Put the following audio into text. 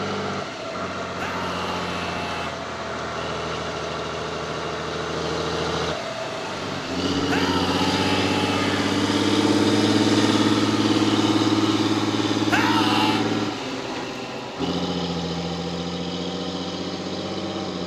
(no speech)